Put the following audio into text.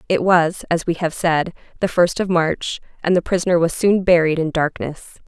It was, as we have said, the 1st of March, and the prisoner was soon buried in darkness.